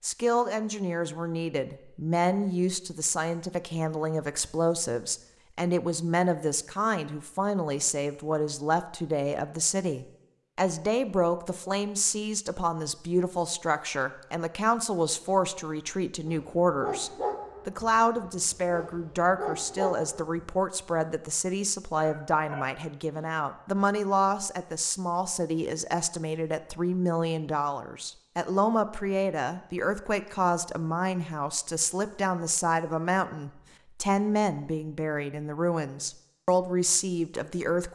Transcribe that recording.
Skilled engineers were needed, men used to the scientific handling of explosives, and it was men of this kind who finally saved what is left today of the city. As day broke, the flames seized upon this beautiful structure, and the council was forced to retreat to new quarters. The cloud of despair grew darker still as the report spread that the city's supply of dynamite had given out. The money loss at this small city is estimated at $3 million. At Loma Prieta, the earthquake caused a mine house to slip down the side of a mountain, 10 men being buried in the ruins. The world received of the earthquake